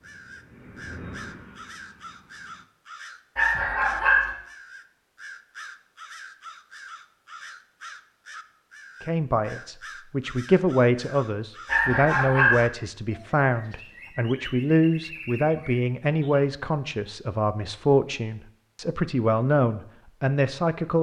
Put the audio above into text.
Came by it, which we give away to others without knowing where 'tis to be found, and which we lose without being any ways conscious of our misfortune. Are pretty well known, and their psychical